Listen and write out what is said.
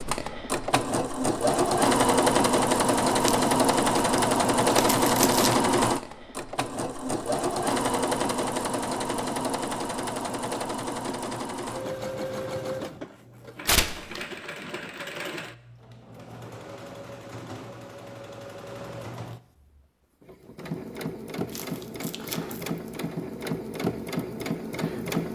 (no speech)